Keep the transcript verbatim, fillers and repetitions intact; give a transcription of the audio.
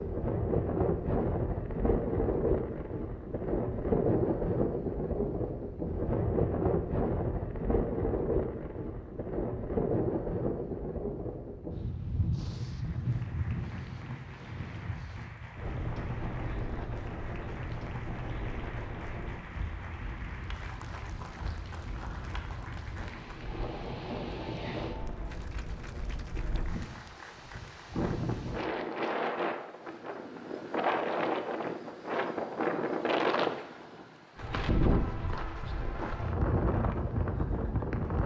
(no speech)